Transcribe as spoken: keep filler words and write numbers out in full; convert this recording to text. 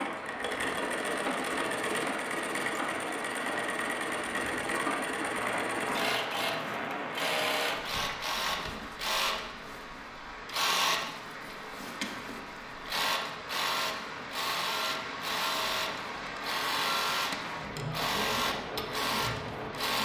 (no speech)